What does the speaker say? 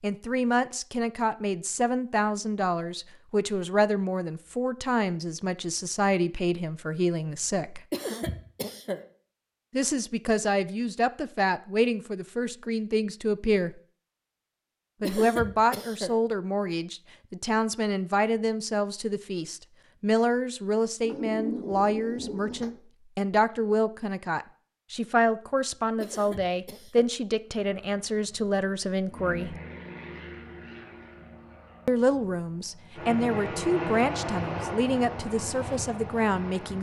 In 3 months, Kennicott made $7,000, which was rather more than 4 times as much as society paid him for healing the sick. This is because I have used up the fat, waiting for the first green things to appear. But whoever bought or sold or mortgaged, the townsmen invited themselves to the feast. Millers, real estate men, lawyers, merchant, and Dr. Will Kennicott. She filed correspondence all day, then she dictated answers to letters of inquiry. Little rooms, and there were 2 branch tunnels leading up to the surface of the ground, making